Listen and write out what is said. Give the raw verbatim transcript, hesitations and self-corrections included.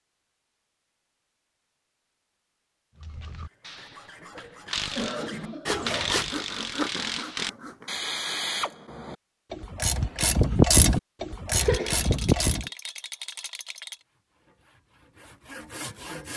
(no speech)